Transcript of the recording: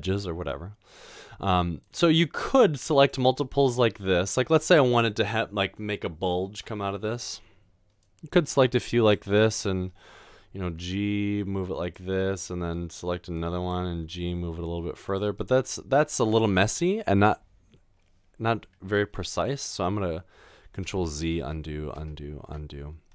edges or whatever. So you could select multiples like this. Like let's say I wanted to have make a bulge come out of this. You could select a few like this and G, move it like this, and then select another one and G, move it a little bit further. But that's a little messy and not very precise. So I'm gonna Control Z, undo, undo, undo.